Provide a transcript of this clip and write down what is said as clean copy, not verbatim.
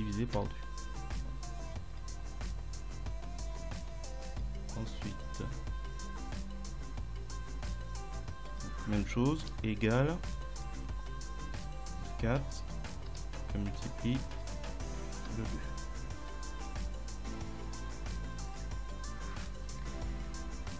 divisé par 2. Ensuite, même chose, égale 4, je multiplie le 2.